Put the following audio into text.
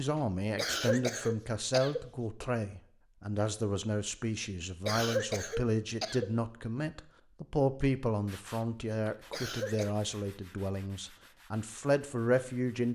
His army extended from Cassel to Courtrai, and as there was no species of violence or pillage it did not commit, the poor people on the frontier quitted their isolated dwellings and fled for refuge into